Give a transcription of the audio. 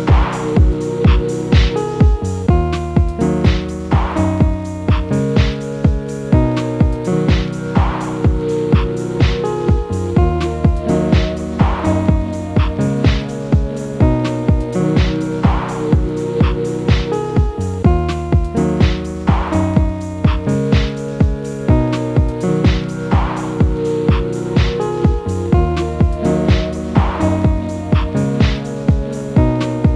(no speech)